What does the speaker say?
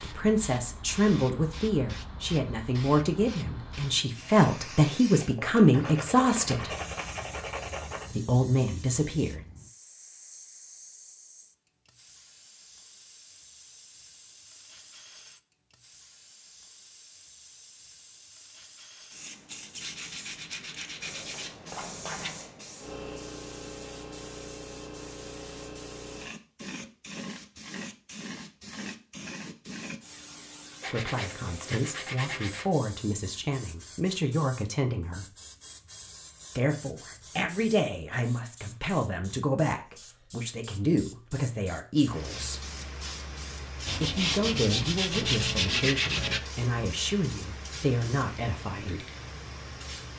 Princess trembled with fear. She had nothing more to give him, and she felt that he was becoming exhausted. The old man disappeared. Replied Constance, walking forward to Mrs. Channing, Mr. York attending her. Therefore, every day I must compel them to go back, which they can do because they are eagles. If you go there, you will witness them occasionally, and I assure you, they are not edifying.